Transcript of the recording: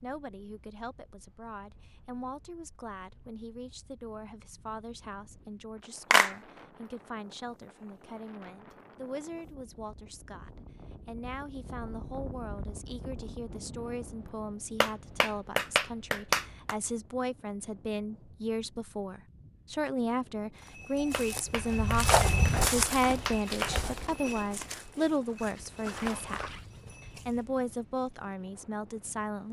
Nobody who could help it was abroad, and Walter was glad when he reached the door of his father's house in George's Square and could find shelter from the cutting wind. The wizard was Walter Scott, and now he found the whole world as eager to hear the stories and poems he had to tell about his country as his boyfriends had been years before. Shortly after, Green Breeks was in the hospital, his head bandaged, but otherwise little the worse for his mishap, and the boys of both armies melted silently